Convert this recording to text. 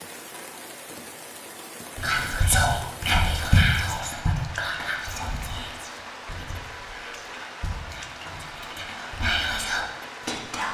(no speech)